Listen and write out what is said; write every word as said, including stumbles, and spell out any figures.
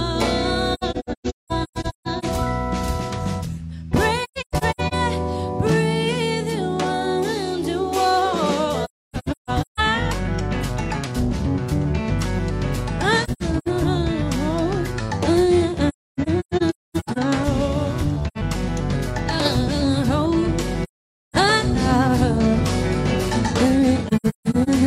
(no speech)